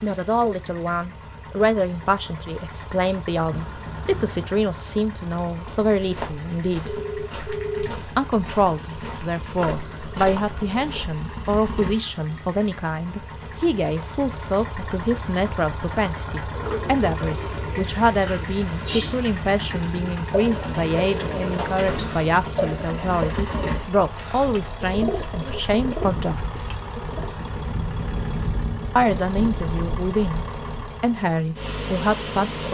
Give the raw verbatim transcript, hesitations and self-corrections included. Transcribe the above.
"Not at all, little one," rather impatiently exclaimed the other. Little Citrinus seemed to know so very little indeed. Uncontrolled, therefore, by apprehension or opposition of any kind, he gave full scope to his natural propensity, and avarice, which had ever been his ruling passion, being increased by age and encouraged by absolute authority, broke all restraints of shame or justice. Hired an interview with him, and Harry, who had passed